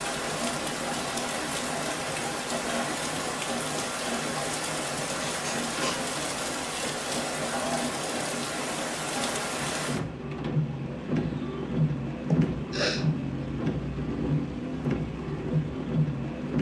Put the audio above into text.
(no speech)